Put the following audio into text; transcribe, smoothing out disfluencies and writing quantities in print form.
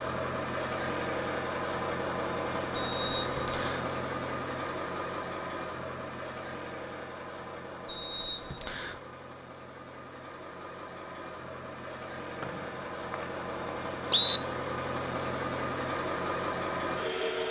(no speech)